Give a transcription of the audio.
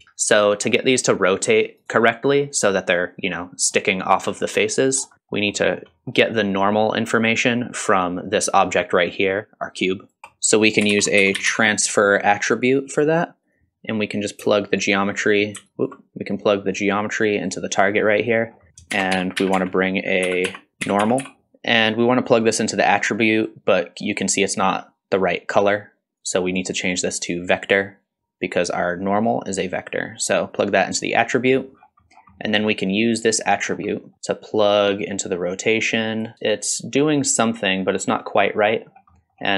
So to get these to rotate correctly so that they're, sticking off of the faces, we need to get the normal information from this object right here, our cube. So we can use a transfer attribute for that, and we can just plug the geometry. We can plug the geometry into the target right here, and we want to bring a normal, and we want to plug this into the attribute, but you can see it's not the right color. So we need to change this to vector because our normal is a vector. So plug that into the attribute, and then we can use this attribute to plug into the rotation. It's doing something, but it's not quite right.